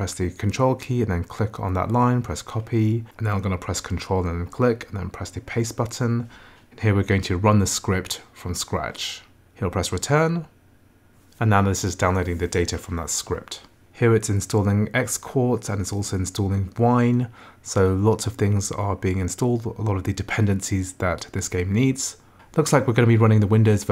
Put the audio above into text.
press the Control key and then click on that line, press copy, and then I'm going to press Control and then click, and then press the paste button. And here we're going to run the script from scratch. Here I'll press return, and now this is downloading the data from that script. Here it's installing Xcort and it's also installing Wine, so lots of things are being installed, a lot of the dependencies that this game needs. Looks like we're going to be running the Windows